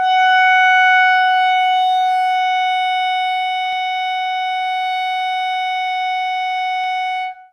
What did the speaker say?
(no speech)